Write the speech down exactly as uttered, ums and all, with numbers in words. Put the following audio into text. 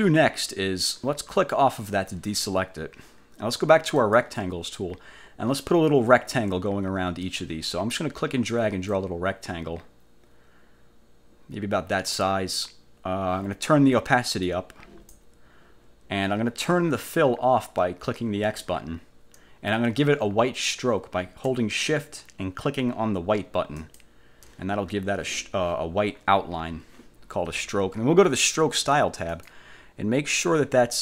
do next is let's click off of that to deselect it. Now let's go back to our rectangles tool and let's put a little rectangle going around each of these. So I'm just going to click and drag and draw a little rectangle, maybe about that size. Uh, I'm going to turn the opacity up, and I'm going to turn the fill off by clicking the X button, and I'm going to give it a white stroke by holding shift and clicking on the white button, and that'll give that a, uh, a white outline called a stroke. And we'll go to the stroke style tab and make sure that that's